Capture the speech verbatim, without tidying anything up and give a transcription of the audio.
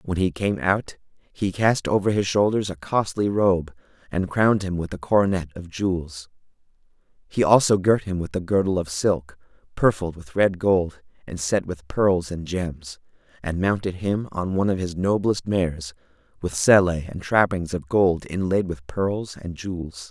When he came out, he cast over his shoulders a costly robe, and crowned him with a coronet of jewels. He also girt him with a girdle of silk, purfled with red gold, and set with pearls and gems, and mounted him on one of his noblest mares, with sellay and trappings of gold inlaid with pearls and jewels.